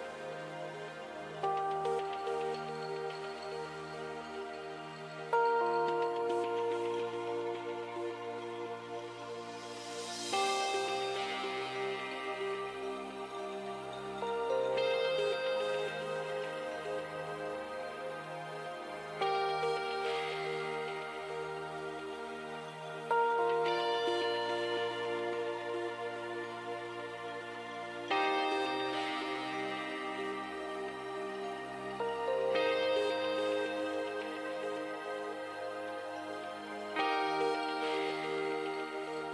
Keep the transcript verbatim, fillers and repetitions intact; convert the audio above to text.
(no speech)